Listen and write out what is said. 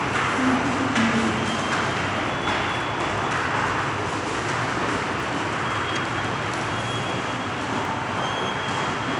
(no speech)